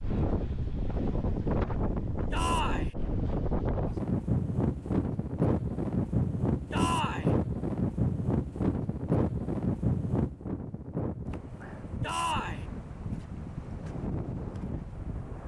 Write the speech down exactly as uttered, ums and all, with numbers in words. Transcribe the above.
Die! Die! Die!